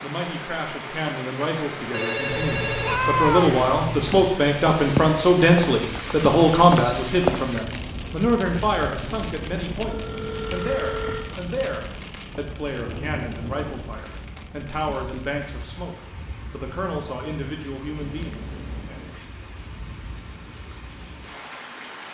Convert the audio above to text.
The mighty crash of Camden and rifles together continued, but for a little while the smoke banked up in front so densely that the whole combat was hidden from them. The northern fire has sunk at many points, and there, at flare of cannon and rifle fire, and towers and banks of smoke, but the colonel saw individual human beings.